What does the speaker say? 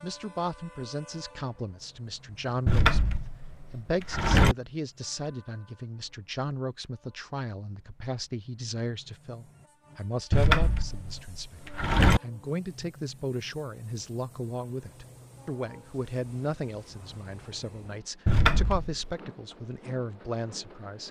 Mr. Boffin presents his compliments to Mr. John Rokesmith and begs to say that he has decided on giving Mr. John Rokesmith a trial in the capacity he desires to fill. "I must have it up," said Mr. Inspector. "I am going to take this boat ashore and his luck along with it." Mr. Wang, who had had nothing else in his mind for several nights, took off his spectacles with an air of bland surprise.